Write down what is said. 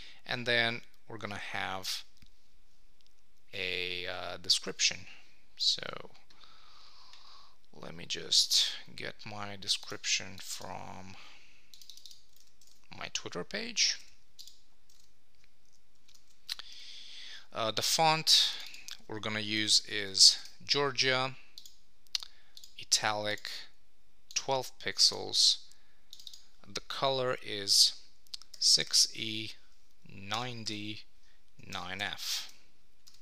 And then we're going to have a description. So let me just get my description from my Twitter page. The font we're going to use is Georgia, italic, 12 pixels. The color is 6E90 9F.